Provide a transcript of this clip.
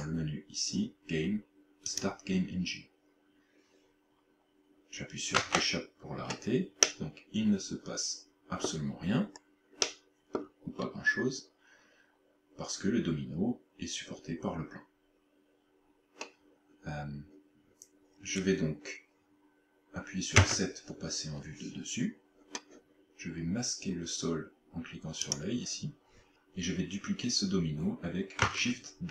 dans le menu ici, Game, Start Game Engine. J'appuie sur Échappe pour l'arrêter, donc il ne se passe absolument rien, ou pas grand chose, parce que le domino est supporté par le plan. Je vais donc appuyer sur 7 pour passer en vue de dessus. Je vais masquer le sol en cliquant sur l'œil ici, et je vais dupliquer ce domino avec Shift D.